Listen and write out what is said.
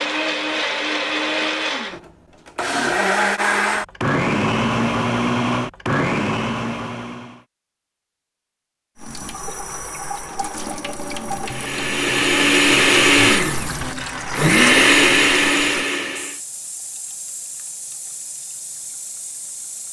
(no speech)